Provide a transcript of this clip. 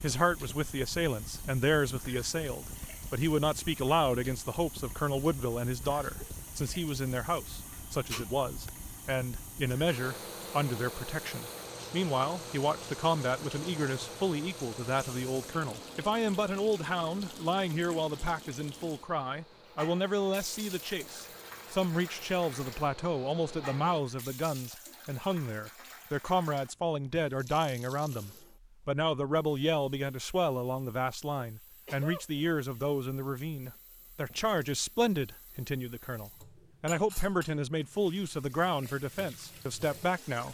His heart was with the assailants, and theirs with the assailed, but he would not speak aloud against the hopes of Colonel Woodville and his daughter, since he was in their house, such as it was, and, in a measure, under their protection. Meanwhile, he watched the combat with an eagerness fully equal to that of the old colonel. "If I am but an old hound, lying here while the pack is in full cry, I will nevertheless see the chase." Some reached shelves of the plateau almost at the mouths of the guns, and hung there, their comrades falling dead or dying around them. But now the rebel yell began to swell along the vast line, and reach the ears of those in the ravine. "Their charge is splendid," continued the colonel, "and I hope Pemberton has made full use of the ground for defense. They'll step back now,